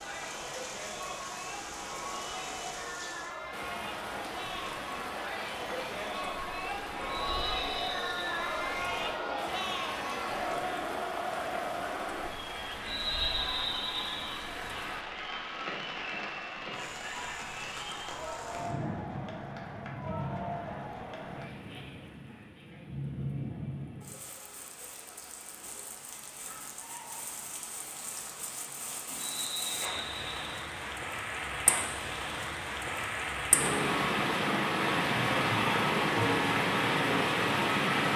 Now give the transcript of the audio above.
(no speech)